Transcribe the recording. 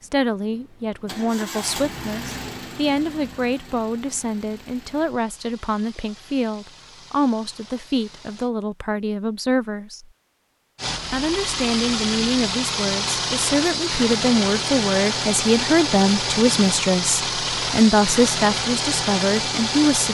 Steadily, yet with wonderful swiftness, the end of the great bow descended until it rested upon the pink field, almost at the feet of the little party of observers. Not understanding the meaning of these words, the servant repeated them word for word as he had heard them to his mistress, and thus his theft was discovered, and he was